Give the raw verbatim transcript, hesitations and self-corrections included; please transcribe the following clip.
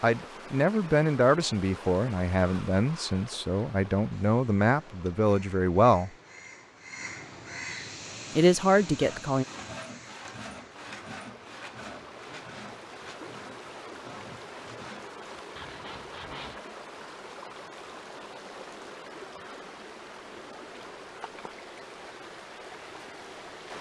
I'd never been in Darbison before, and I haven't been since, so I don't know the map of the village very well. It is hard to get calling.